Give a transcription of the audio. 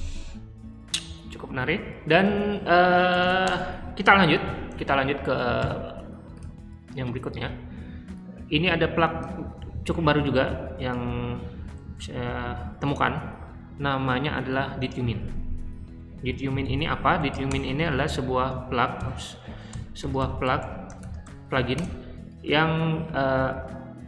Cukup menarik. Dan kita lanjut ke yang berikutnya. Ini ada plug cukup baru juga yang saya temukan, namanya adalah Ditumin. Ditumin ini apa? Ditumin ini adalah sebuah plugin yang